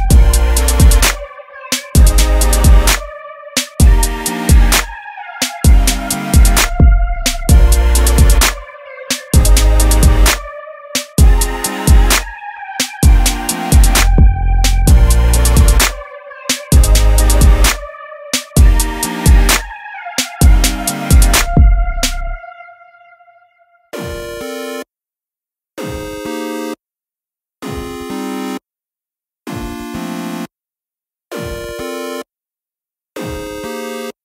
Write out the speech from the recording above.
(no speech)